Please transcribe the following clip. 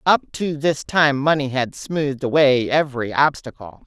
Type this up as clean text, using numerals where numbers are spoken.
Up to this time, money had smoothed away every obstacle.